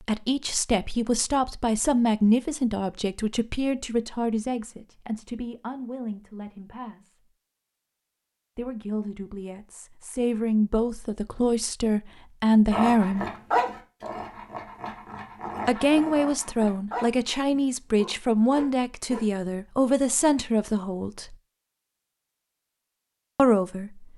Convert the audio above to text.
At each step he was stopped by some magnificent object which appeared to retard his exit, and to be unwilling to let him pass. They were gilded oubliettes, savouring both of the cloister and the harem. A gangway was thrown, like a Chinese bridge, from one deck to the other, over the centre of the hold. Moreover,